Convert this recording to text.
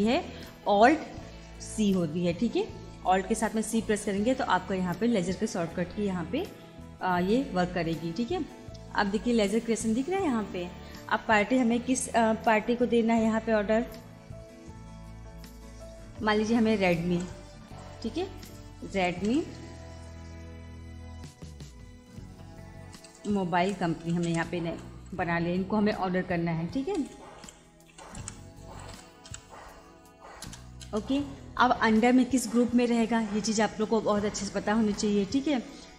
है Alt+C होती है, ठीक है। Alt के साथ में C प्रेस करेंगे तो आपका यहाँ पे लेजर के शॉर्टकट की यहाँ पे ये वर्क करेगी, ठीक है। अब देखिए लेजर क्रिएशन दिख रहा है यहाँ पे। अब पार्टी हमें किस पार्टी को देना है यहाँ पे ऑर्डर, मान लीजिए हमें रेडमी, ठीक है, रेडमी मोबाइल कंपनी हमने यहाँ पे बना लिया, इनको हमें ऑर्डर करना है, ठीक है। ओके, अब अंडर में किस ग्रुप में रहेगा ये चीज़ आप लोग को बहुत अच्छे से पता होनी चाहिए, ठीक है।